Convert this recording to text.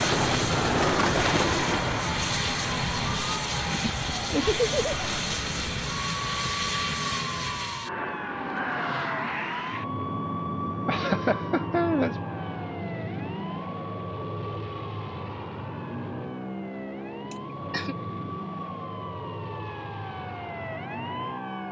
That's